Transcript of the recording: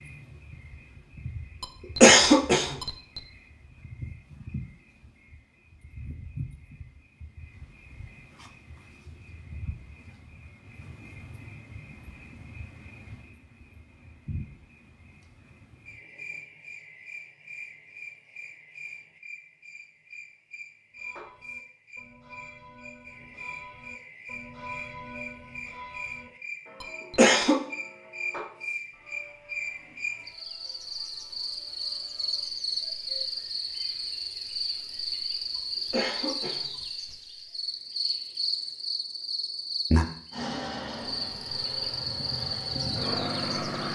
(no speech)